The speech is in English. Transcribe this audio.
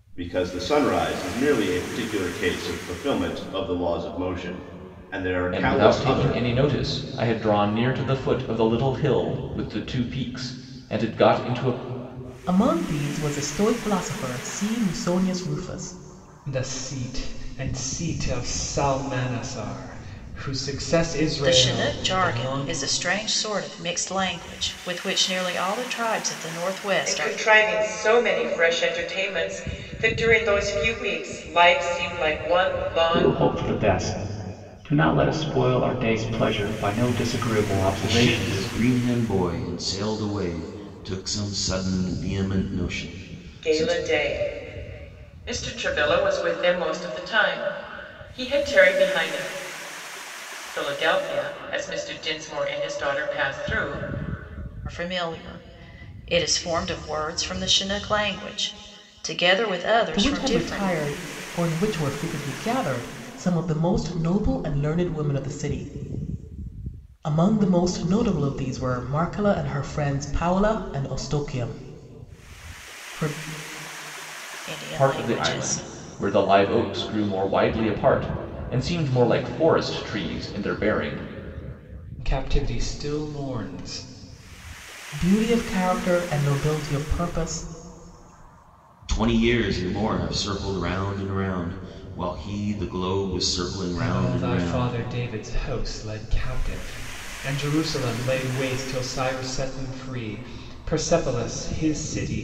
because the sunrise is merely a particular case of fulfillment of the laws of motion, and there are and without taking any notice, I had drawn near to the foot of the little hill with the 2 peaks, and had got into a... Among these was the Stoic philosopher C. Musonius Rufus, the seat of Salmanasar, whose success Israel... The Chinook jargon is a strange sort of mixed language with which nearly all the tribes of the Northwest are... contriving so many fresh entertainments that during those few weeks, life seemed like one long... Who hope for the best. Do not let us spoil our day's pleasure by no disagreeable observations. The green-haired boy had sailed away, took some sudden, vehement notion. Gala day. Mr. Travilla was with them most of the time. He had tarried behind him. Philadelphia, as Mr. Dinsmore and his daughter passed through, are familiar. It is formed of words from the Chinook language, together with others from different... retired, or in which were frequently gathered, some of the most noble and learned women of the city. Among the most notable of these were Marcella and her friends Paula and Ostokium. Part of the island, where the live oaks grew more widely apart, and seemed more like forest trees in their bearing. Captivity still mourns. Beauty of character and nobility of purpose. 20 years and more have circled round and round, while he, the globe, was circling round and round. Thy father David's house led captive, and Jerusalem laid waste till Cyrus set them free. Persepolis, his city,